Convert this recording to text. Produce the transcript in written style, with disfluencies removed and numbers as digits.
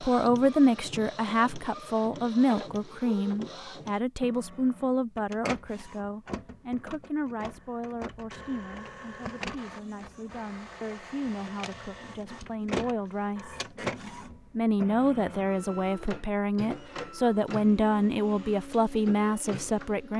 Pour over the mixture a half cupful of milk or cream. Add a tablespoonful of butter or Crisco and cook in a rice boiler or steamer until the peas are nicely done. Very few know how to cook just plain boiled rice. Many know that there is a way of preparing it so that when done it will be a fluffy mass of separate grains.